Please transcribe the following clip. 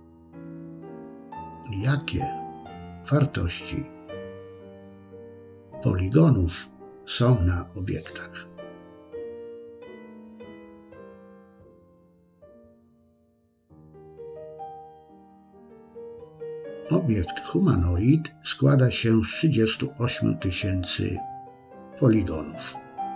Jakie wartości poligonów są na obiektach? Obiekt humanoid składa się z 38 000 poligonów.